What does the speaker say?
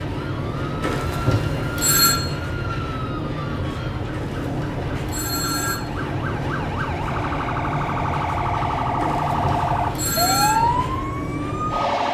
(no speech)